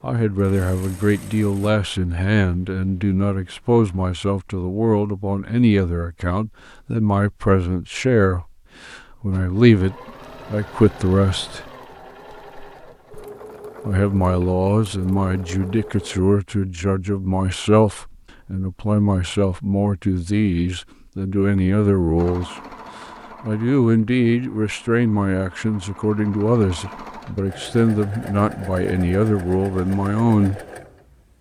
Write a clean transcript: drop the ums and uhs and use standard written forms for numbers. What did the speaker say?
I had rather have a great deal less in hand, and do not expose myself to the world upon any other account than my present share. When I leave it, I quit the rest. I have my laws and my judicature to judge of myself, and apply myself more to these than to any other rules. I do, indeed, restrain my actions according to others, but extend them not by any other rule than my own.